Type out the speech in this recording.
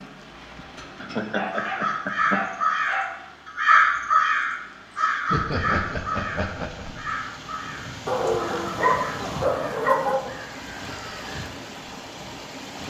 (no speech)